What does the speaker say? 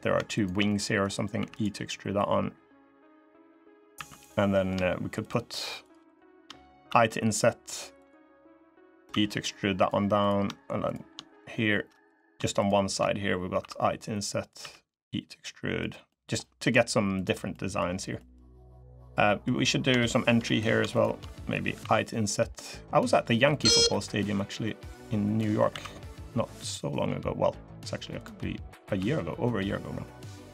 there are 2 wings here or something, E to extrude that on. And then we could put I to inset, E to extrude that one down, and then here, just on one side here, we've got I to inset, E to extrude, just to get some different designs here. We should do some entry here as well, maybe I to inset. I was at the Yankee football stadium actually in New York not so long ago. Well, it's actually a year ago, over a year ago now.